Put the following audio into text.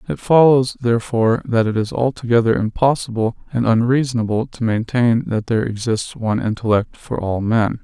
It follows, therefore, that it is altogether impossible and unreasonable to maintain that there exists one intellect for all men.